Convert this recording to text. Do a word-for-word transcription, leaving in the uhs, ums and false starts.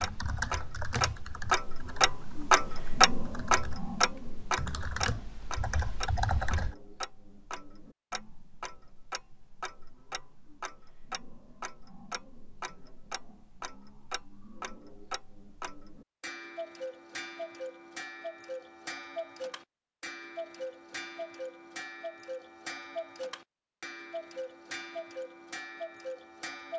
(no speech)